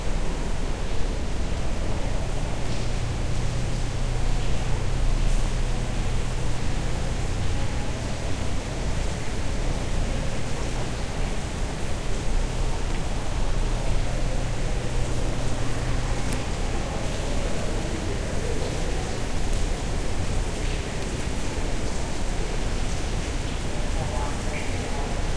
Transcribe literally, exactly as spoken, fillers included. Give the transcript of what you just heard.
(no speech)